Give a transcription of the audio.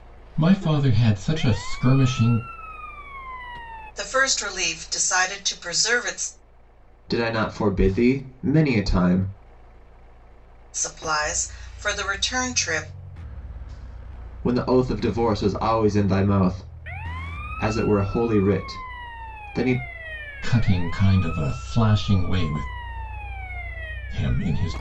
My father had such a skirmishing... The First Relief decided to preserve its... Did I not forbid thee, many a time? ...supplies for the return trip. When the oath of divorce was always in thy mouth, as it were a holy writ, then he... Cutting kind of a flashing way with him in his...